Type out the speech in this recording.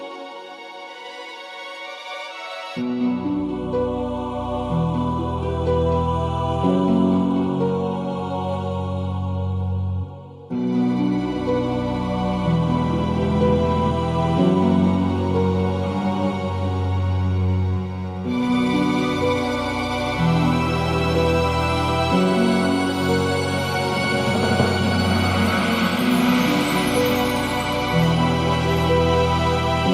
(no speech)